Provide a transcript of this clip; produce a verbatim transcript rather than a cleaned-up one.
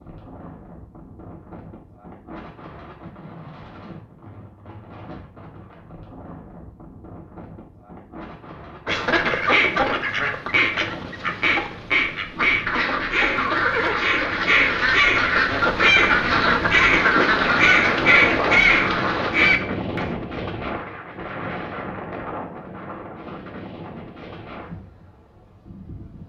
(no speech)